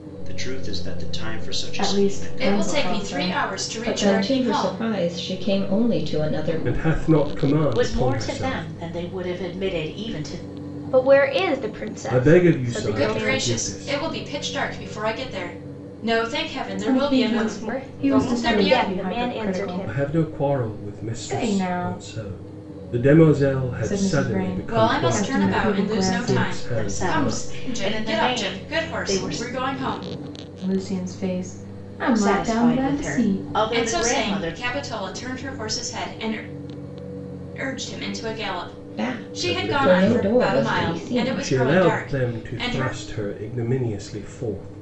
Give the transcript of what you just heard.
The truth is that the time for such a scheme... It will take me 3 hours to reach her home. But then, to her surprise, she came only to another... And hath not commands was more to them than they would have admitted even to... But where is the princess? I beg of you, sire. Good gracious, it will be pitch dark before I get there. No, thank heaven, there will be a moon. He was disturbed yet. The man answered him. I have no quarrel with Mistress Monceau. The demoiselle had suddenly become... Well, I must turn about and lose no time. Come, Jin, get up, Jin. Good horse. We're going home. Lucien's face. I'm satisfied with her. And so saying, Capitola turned her horse's head and urged him into a gallop. She had gone on for about a mile, and it was growing dark. She allowed them to thrust her ignominiously forth.